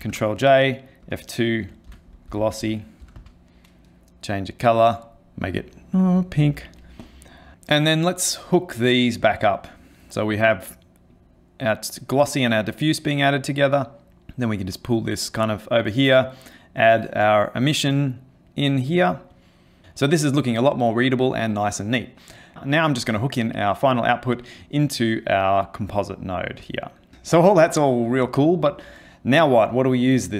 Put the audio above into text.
Control J, F2, glossy, change the color, make it pink. And then let's hook these back up. So we have our glossy and our diffuse being added together. Then we can just pull this kind of over here, add our emission in here. So this is looking a lot more readable and nice and neat. Now I'm just going to hook in our final output into our composite node here. So all that's all real cool, but now what? What do we use this